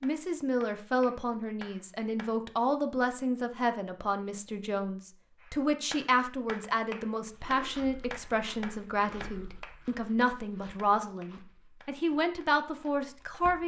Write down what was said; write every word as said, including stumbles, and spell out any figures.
Missus Miller fell upon her knees and invoked all the blessings of heaven upon Mister Jones, to which she afterwards added the most passionate expressions of gratitude. Think of nothing but Rosalind. And he went about the forest carving